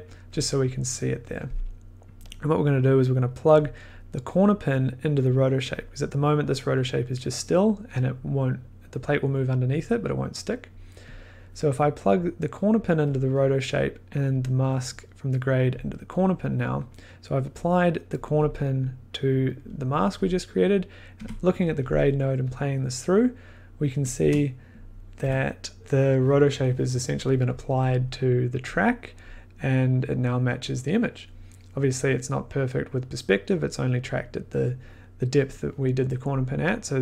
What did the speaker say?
just so we can see it there. And what we're going to do is we're going to plug the corner pin into the rotoshape, because at the moment this rotoshape is just still and it won't, the plate will move underneath it, but it won't stick. So if I plug the corner pin into the rotoshape and the mask from the grade into the corner pin now, so I've applied the corner pin to the mask we just created. Looking at the grade node and playing this through, we can see that the rotoshape has essentially been applied to the track and it now matches the image. Obviously it's not perfect with perspective, it's only tracked at the depth that we did the corner pin at, so